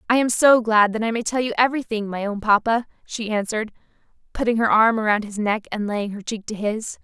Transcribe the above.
"I am so glad that I may tell you everything, my own papa," she answered, putting her arm around his neck and laying her cheek to his.